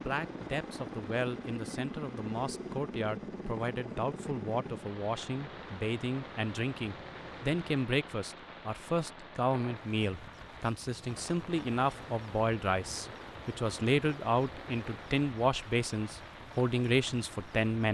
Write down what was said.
black depths of the well in the center of the mosque courtyard provided doubtful water for washing, bathing, and drinking. Then came breakfast, our first government meal, consisting simply enough of boiled rice, which was ladled out into tin wash basins holding rations for 10 men.